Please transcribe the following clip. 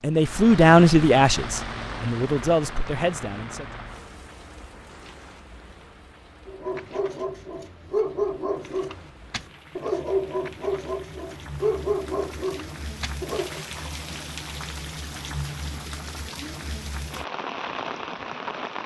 And they flew down into the ashes, and the little doves put their heads down and said,